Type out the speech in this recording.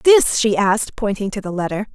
"This," she asked, pointing to the letter.